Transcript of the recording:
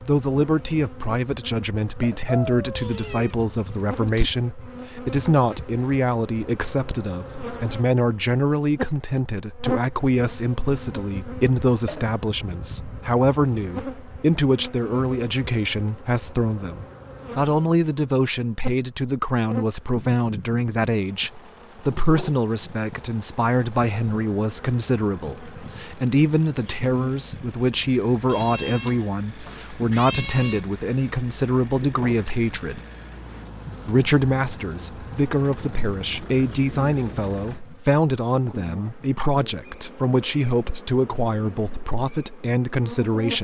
Though the liberty of private judgment be tendered to the disciples of the Reformation, it is not in reality accepted of, and men are generally contented to acquiesce implicitly in those establishments, however new, into which their early education has thrown them. Not only the devotion paid to the crown was profound during that age, the personal respect inspired by Henry was considerable, and even the terrors with which he overawed everyone were not attended with any considerable degree of hatred. Richard Masters, vicar of the parish, a designing fellow, founded on them a project from which he hoped to acquire both profit and consideration.